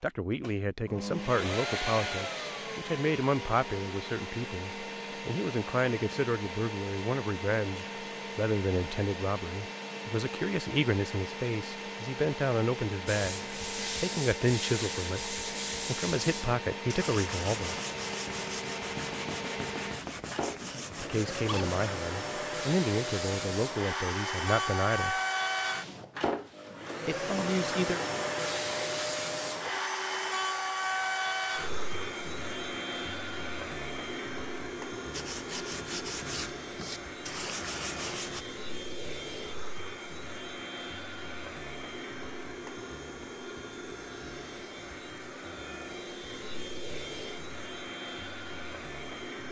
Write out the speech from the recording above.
Dr. Wheatley had taken some part in local politics, which had made him unpopular with certain people, and he was inclined to consider the burglary one of revenge rather than intended robbery. There was a curious eagerness in his face as he bent down and opened his bag, taking a thin chisel from it, and from his hip pocket he took a revolver. The case came into my hands, and in the interval the local authorities had not been idle. It follows either